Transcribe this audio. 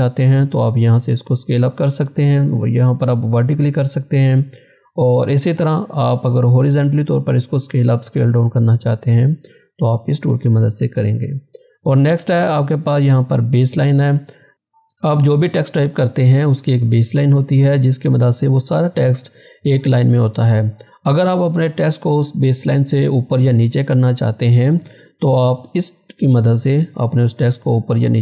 चाहते हैं तो आप यहाँ से इसको स्केल अप कर सकते हैं, वो यहाँ पर आप वर्टिकली कर सकते हैं। और इसी तरह आप अगर हॉरिजॉन्टली तौर पर इसको स्केल अप स्केल डाउन करना चाहते हैं तो आप इस टूल की मदद से करेंगे। और नेक्स्ट है आपके पास यहाँ पर बेस लाइन है। आप जो भी टेक्स्ट टाइप करते हैं उसकी एक बेस लाइन होती है जिसकी मदद से वो सारा टेक्स्ट एक लाइन में होता है। अगर आप अपने टेक्स्ट को उस बेस लाइन से ऊपर या नीचे करना चाहते हैं तो आप इसकी मदद से अपने उस टेक्स्ट को ऊपर या नीचे